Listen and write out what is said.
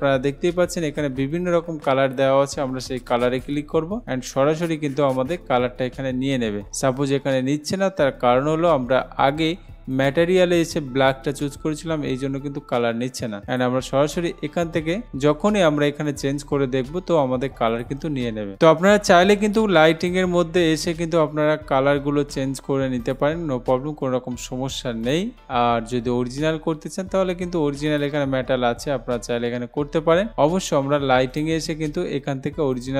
আপনারা দেখতেই পাচ্ছেন এখানে বিভিন্ন রকম কালার দেওয়া আছে। আমরা সেই কালারে ক্লিক করব এন্ড সরাসরি কিন্তু আমাদের কালারটা এখানে নিয়ে নেবে। সাপোজ এখানে নিচ্ছে না, তার কারণ হলো আমরা আগে ম্যাটেরিয়ালে এসে ব্ল্যাকটা চুজ করেছিলাম, এই জন্য কিন্তু কালার নিচ্ছে না। এন্ড আমরা সরাসরি এখান থেকে যখনই আমরা এখানে চেঞ্জ করে দেখব তো আমাদের কালার কিন্তু নিয়ে নেবে। তো আপনারা চাইলে কিন্তু লাইটিং এর মধ্যে এসে কিন্তু আপনারা কালার গুলো চেঞ্জ করে নিতে পারেন, নো প্রবলেম, কোনো রকম সমস্যা নেই। আর যদি অরিজিনাল করতে চান তাহলে কিন্তু অরিজিনাল এখানে মেটাল আছে, আপনারা চাইলে এখানে করতে পারেন। অবশ্য আমরা লাইটিং এ এসে কিন্তু এখান থেকে অরিজিনাল